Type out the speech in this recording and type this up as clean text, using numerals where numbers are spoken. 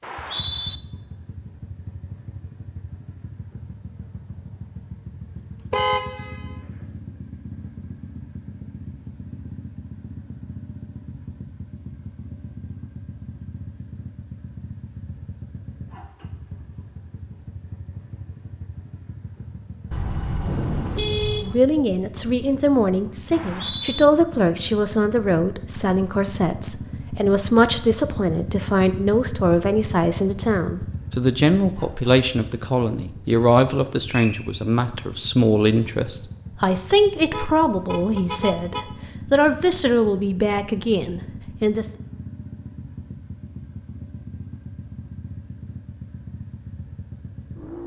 Wheeling in at 3 in the morning, singing. She told the clerk she was on the road selling corsets, and was much disappointed to find no store of any size in the town. To the general population of the colony, the arrival of the stranger was a matter of small interest. "I think it probable," he said, "that our visitor will be back again, and the